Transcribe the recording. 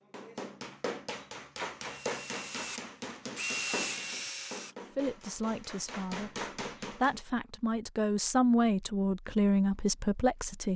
Philip disliked his father. That fact might go some way toward clearing up his perplexity.